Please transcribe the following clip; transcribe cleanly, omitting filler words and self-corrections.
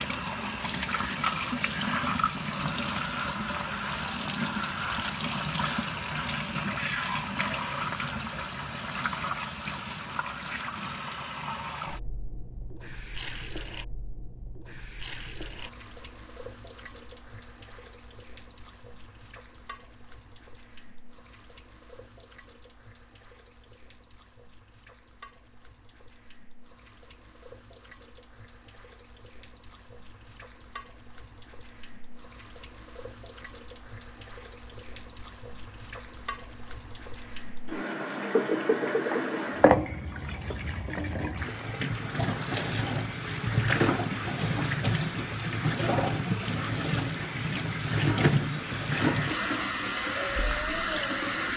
(no speech)